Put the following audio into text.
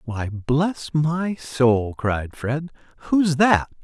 "Why, bless my soul!" cried Fred. "Who's that?"